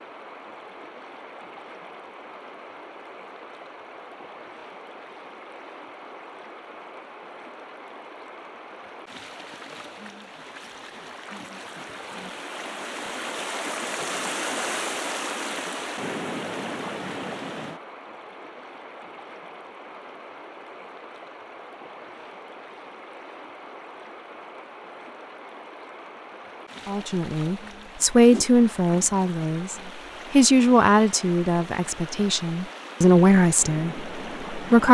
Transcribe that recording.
Alternately, swayed to and fro sideways, his usual attitude of expectation. I wasn't aware I stood.